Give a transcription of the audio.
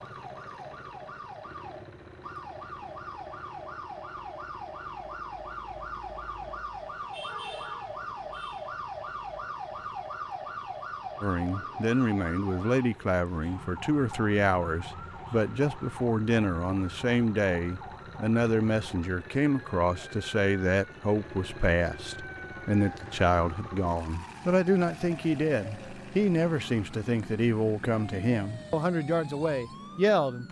Then remained with Lady Clavering for 2 or 3 hours, but just before dinner on the same day, another messenger came across to say that hope was past, and that the child had gone. But I do not think he did. He never seems to think that evil will come to him. 100 yards away, yelled and